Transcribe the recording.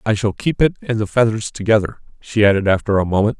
I shall keep it and the feathers together," she added after a moment.